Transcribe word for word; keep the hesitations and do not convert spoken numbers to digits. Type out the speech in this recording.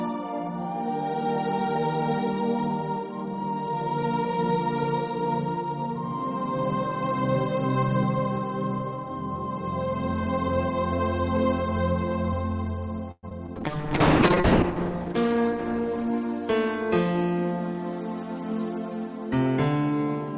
(no speech)